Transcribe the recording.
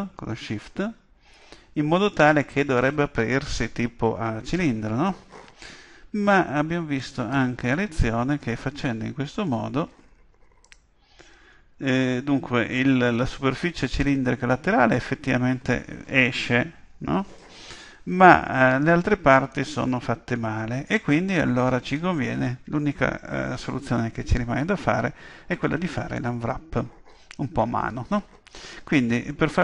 con lo shift, in modo tale che dovrebbe aprirsi tipo a cilindro, no? Ma abbiamo visto anche a lezione che facendo in questo modo, dunque la superficie cilindrica laterale effettivamente esce, no? Ma le altre parti sono fatte male e quindi allora ci conviene, l'unica soluzione che ci rimane da fare è quella di fare l'unwrap un po' a mano, no? Quindi per fare